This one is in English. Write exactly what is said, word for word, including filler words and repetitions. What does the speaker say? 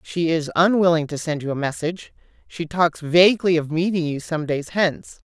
She is unwilling to send you a message. She talks vaguely of meeting you some days hence.